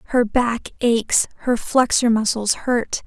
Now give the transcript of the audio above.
Her back aches, her flexor muscles hurt.